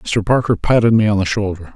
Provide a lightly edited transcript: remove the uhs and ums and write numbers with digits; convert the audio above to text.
Mr. Parker patted me on the shoulder.